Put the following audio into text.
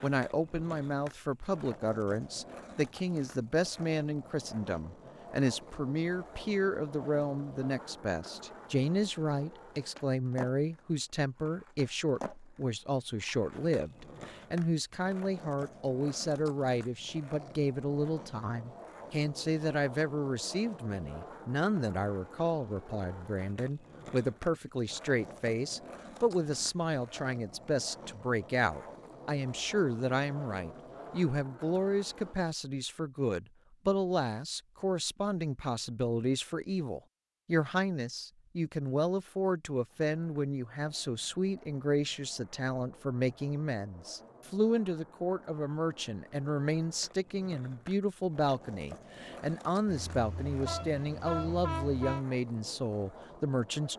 When I open my mouth for public utterance, the king is the best man in Christendom, and his premier peer of the realm the next best." "Jane is right," exclaimed Mary, whose temper, if short, was also short-lived, and whose kindly heart always set her right if she but gave it a little time. "Can't say that I've ever received many. None that I recall," replied Brandon, with a perfectly straight face, but with a smile trying its best to break out. "I am sure that I am right. You have glorious capacities for good, but alas, corresponding possibilities for evil. Your Highness, you can well afford to offend when you have so sweet and gracious a talent for making amends." Flew into the court of a merchant and remained sticking in a beautiful balcony, and on this balcony was standing a lovely young maiden soul, the merchant's